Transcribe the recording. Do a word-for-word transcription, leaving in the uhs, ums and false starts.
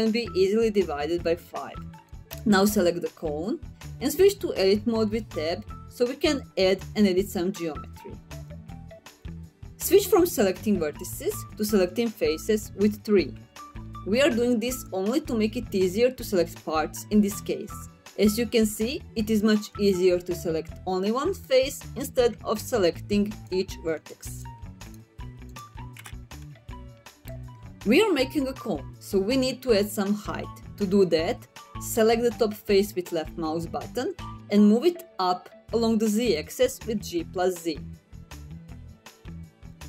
can be easily divided by five. Now select the cone and switch to edit mode with tab so we can add and edit some geometry. Switch from selecting vertices to selecting faces with three. We are doing this only to make it easier to select parts in this case. As you can see, it is much easier to select only one face instead of selecting each vertex. We are making a cone, so we need to add some height. To do that, select the top face with left mouse button and move it up along the Z-axis with G plus Z.